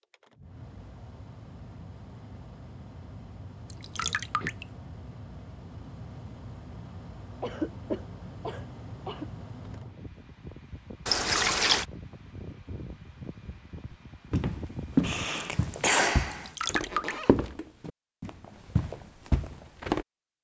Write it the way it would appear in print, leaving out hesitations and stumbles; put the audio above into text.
(no speech)